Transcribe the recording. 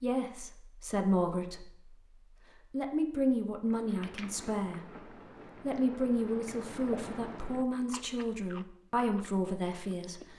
"Yes," said Margaret. "Let me bring you what money I can spare. Let me bring you a little food for that poor man's children. I am for over their fears,